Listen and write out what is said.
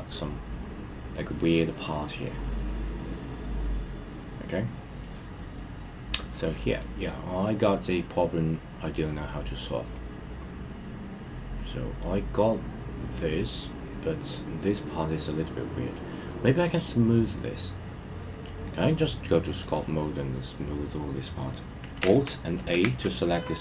some like weird part here. Okay, so here, yeah, I got a problem I don't know how to solve. So I got this, but this part is a little bit weird. Maybe I can smooth this. Can I just go to sculpt mode and smooth all this part? Alt and A to select this